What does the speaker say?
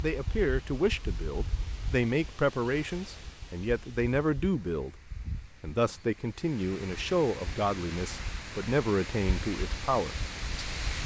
They appear to wish to build, they make preparations, and yet they never do build. And thus they continue in a show of godliness, but never attain to its power.